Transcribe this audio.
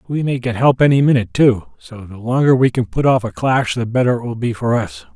We may get help any minute, too, so the longer we can put off a clash, the better it will be for us.